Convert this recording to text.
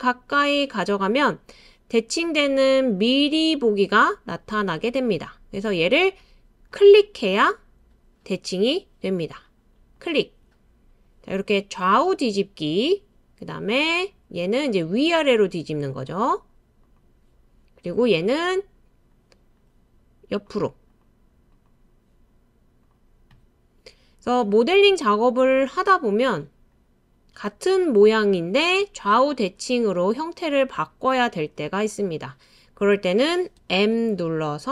가까이 가져가면 대칭되는 미리 보기가 나타나게 됩니다. 그래서 얘를 클릭해야 대칭이 됩니다. 클릭. 자, 이렇게 좌우 뒤집기. 그 다음에 얘는 이제 위아래로 뒤집는 거죠. 그리고 얘는 옆으로. 그래서 모델링 작업을 하다 보면 같은 모양인데 좌우 대칭으로 형태를 바꿔야 될 때가 있습니다. 그럴 때는 M 눌러서